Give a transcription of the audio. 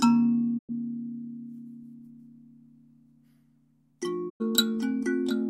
(no speech)